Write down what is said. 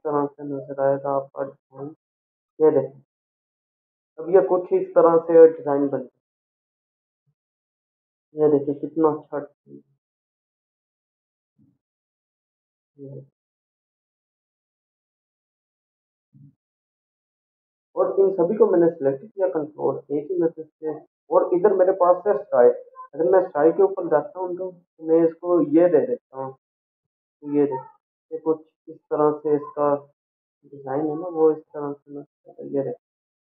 तरह से नजर आएगा आपका डिजाइन। ये देखें, अब ये कुछ इस तरह से डिजाइन बन गया। ये देखिए कितना अच्छा डिजाइन। और इन सभी को मैंने सिलेक्ट किया कंट्रोल एक ही मैसेज से, और इधर मेरे पास है स्टाइल। अगर मैं स्टाइल के ऊपर जाता हूँ तो मैं इसको ये दे देता हूँ, तो ये देखिए कुछ इस तरह से इसका डिजाइन है ना, वो इस तरह से ये देखिए